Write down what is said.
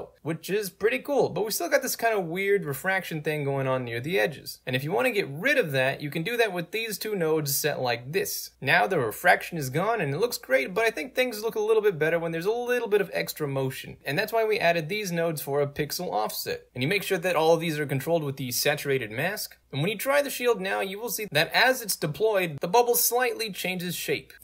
which is pretty cool, but we still got this kind of weird refraction thing going on near the edges. And if you want to get rid of that, you can do that with these two nodes set like this. Now the refraction is gone and it looks great, but I think things look a little bit better when there's a little bit of extra motion. And that's why we added these nodes for a pixel offset. And you make sure that all of these are controlled with the saturated mask. And when you try the shield now, you will see that as it's deployed, the bubble slightly changes shape.